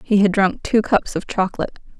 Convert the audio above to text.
He had drunk 2 cups of chocolate.